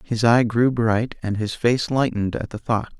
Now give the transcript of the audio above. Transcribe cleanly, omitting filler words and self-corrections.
His eye grew bright, and his face lightened at the thought.